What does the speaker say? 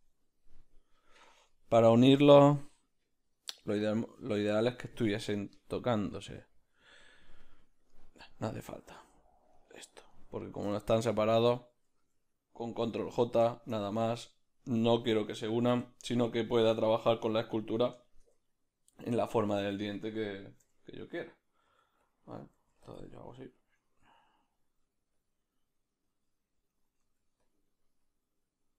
Para unirlos, lo ideal es que estuviesen tocándose. No hace falta esto, porque como no están separados, con control J, nada más, no quiero que se unan, sino que pueda trabajar con la escultura en la forma del diente que yo quiera. ¿Vale? Entonces yo hago así.